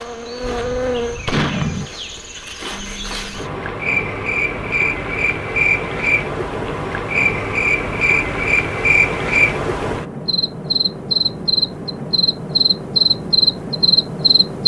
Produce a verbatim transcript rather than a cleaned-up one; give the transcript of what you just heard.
(no speech)